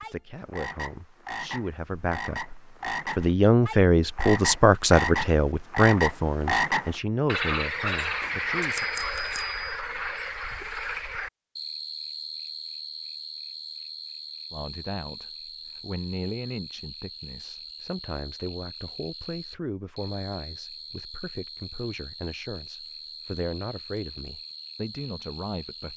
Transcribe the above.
If the cat were at home, she would have her back up, for the young fairies pull the sparks out of her tail with bramble thorns, and she knows when they're coming. The trees... planted out, when nearly an inch in thickness. Sometimes they will act a whole play through before my eyes, with perfect composure and assurance, for they are not afraid of me. They do not arrive at